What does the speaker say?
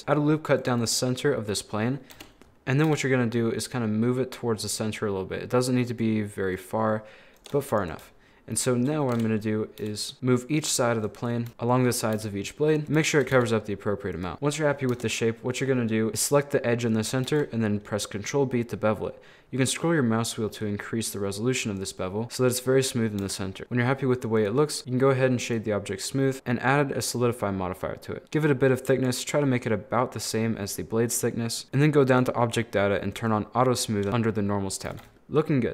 Add a loop cut down the center of this plane, and then what you're going to do is kind of move it towards the center a little bit. It doesn't need to be very far, but far enough. And so now what I'm going to do is move each side of the plane along the sides of each blade. Make sure it covers up the appropriate amount. Once you're happy with the shape, what you're going to do is select the edge in the center and then press Ctrl-B to bevel it. You can scroll your mouse wheel to increase the resolution of this bevel so that it's very smooth in the center. When you're happy with the way it looks, you can go ahead and shade the object smooth and add a solidify modifier to it. Give it a bit of thickness, try to make it about the same as the blade's thickness, and then go down to object data and turn on auto smooth under the normals tab. Looking good.